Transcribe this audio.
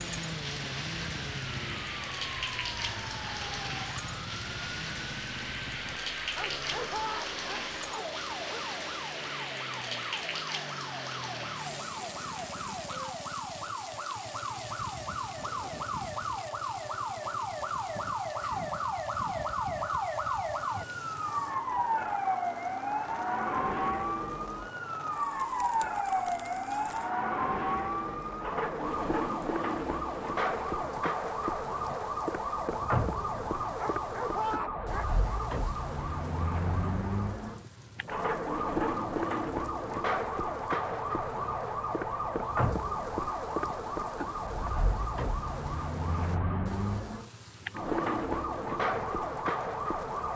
(no speech)